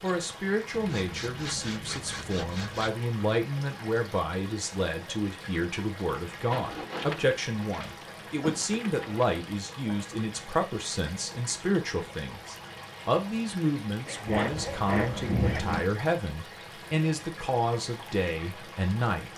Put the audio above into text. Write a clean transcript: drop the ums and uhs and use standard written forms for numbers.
For a spiritual nature receives its form by the enlightenment whereby it is led to adhere to the Word of God. Objection 1. It would seem that light is used in its proper sense in spiritual things. Of these movements, one is common to the entire heaven, and is the cause of day and night.